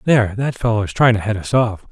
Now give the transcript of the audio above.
There, that fellow is trying to head us off.